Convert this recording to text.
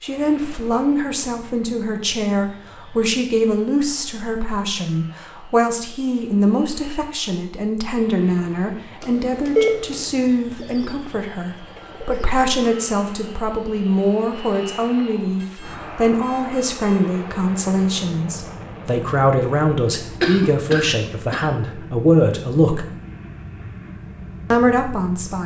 She then flung herself into her chair, where she gave a loose to her passion, whilst he, in the most affectionate and tender manner, endeavoured to soothe and comfort her; but passion itself did probably more for its own relief than all his friendly consolations. They crowded round us, eager for a shake of the hand, a word, a look. Clambered up on Spy.